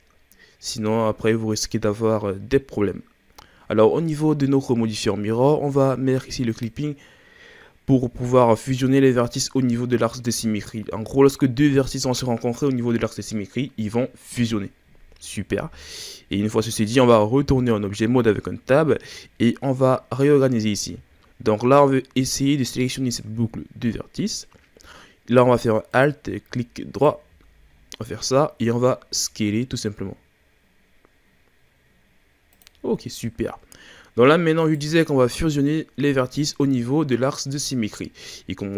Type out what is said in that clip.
Sinon, après, vous risquez d'avoir des problèmes. Alors, au niveau de notre modifier mirror, on va mettre ici le clipping pour pouvoir fusionner les vertices au niveau de l'axe de symétrie. En gros, lorsque deux vertices vont se rencontrer au niveau de l'axe de symétrie, ils vont fusionner. Super. Et une fois ceci dit, on va retourner en objet mode avec un tab et on va réorganiser ici. Donc là, on veut essayer de sélectionner cette boucle de vertices. Là, on va faire un Alt, clic droit. On va faire ça et on va scaler tout simplement. Ok, super. Donc là, maintenant, je disais qu'on va fusionner les vertices au niveau de l'axe de symétrie. Et comme